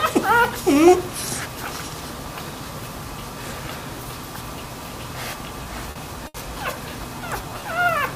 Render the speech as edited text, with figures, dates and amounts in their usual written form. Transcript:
(no speech)